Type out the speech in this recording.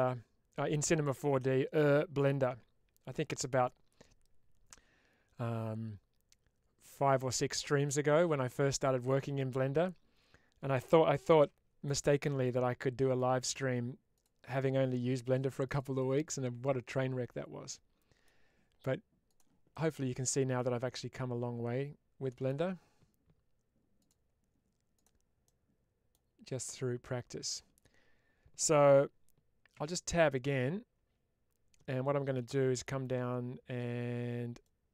in Cinema 4D Blender. I think it's about 5 or 6 streams ago when I first started working in Blender, and I thought mistakenly that I could do a live stream having only used Blender for a couple of weeks, and what a train wreck that was. But hopefully you can see now that I've actually come a long way with Blender, just through practice. So I'll just tab again, and what I'm going to do is come down and